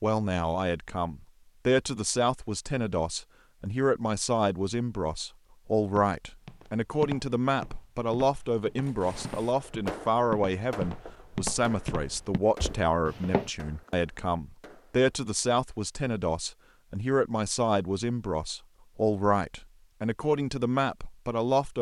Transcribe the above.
Well now, I had come. There to the south was Tenedos, and here at my side was Imbros. All right, and according to the map, but aloft over Imbros, aloft in a faraway heaven, was Samothrace, the watchtower of Neptune. I had come. There to the south was Tenedos, and here at my side was Imbros. All right, and according to the map, but aloft